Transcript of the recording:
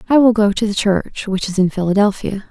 I will go to the church which is in Philadelphia,